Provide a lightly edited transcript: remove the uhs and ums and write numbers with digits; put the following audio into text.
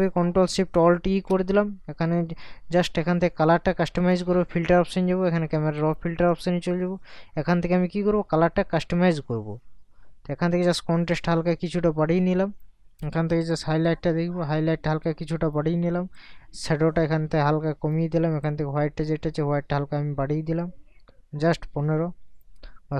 control shift all T कर दिलाम এখানে জাস্ট এখান থেকে কালারটা কাস্টমাইজ করব ফিল্টার অপশন যাব এখানে ক্যামেরা র ফিল্টার অপশনে চলে যাব এখান থেকে আমি কি করব কালারটা কাস্টমাইজ করব তো এখান থেকে জাস্ট কন্ট্রাস্ট হালকা কিছুটা বাড়িয়ে নিলাম এখান থেকে জাস্ট হাইলাইটটা দেখব হাইলাইট হালকা কিছুটা বাড়িয়ে নিলাম শ্যাডোটা এখান থেকে হালকা কমিয়ে দিলাম এখান থেকে হোয়াইটটা যেটা আছে হোয়াইটটা হালকা আমি বাড়িয়ে দিলাম জাস্ট 15 বা